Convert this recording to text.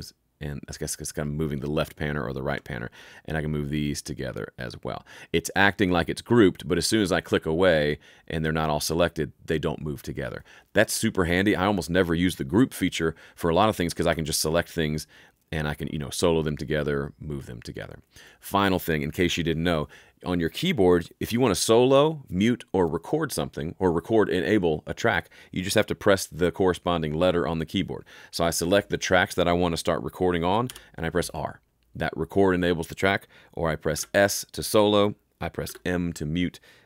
and I guess it's kind of moving the left panner or the right panner, and I can move these together as well. It's acting like it's grouped, but as soon as I click away and they're not all selected, they don't move together. That's super handy. I almost never use the group feature for a lot of things because I can just select things and I can, solo them together, move them together. Final thing, in case you didn't know, on your keyboard, if you want to solo, mute, or record something, or enable a track, you just have to press the corresponding letter on the keyboard. So I select the tracks that I want to start recording on, and I press R. That record enables the track, or I press S to solo, I press M to mute,